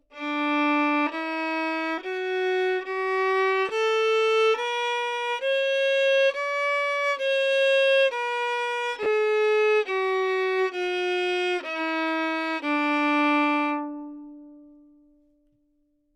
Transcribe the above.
(no speech)